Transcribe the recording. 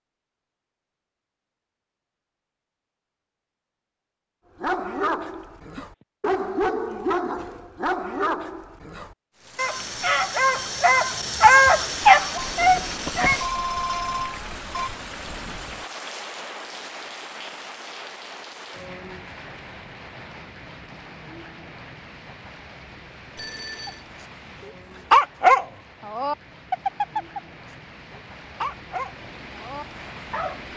Oh.